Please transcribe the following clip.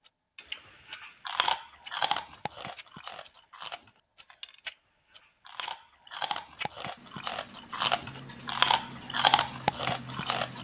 (no speech)